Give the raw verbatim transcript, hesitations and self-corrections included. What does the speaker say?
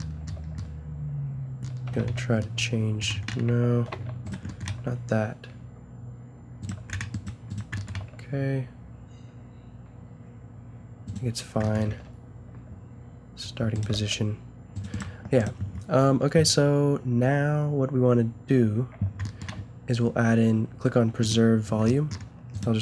Gonna try to change. No, not that. Okay. I think it's fine. Starting position. Yeah. Um, okay, so now what we want to do is we'll add in, click on preserve volume.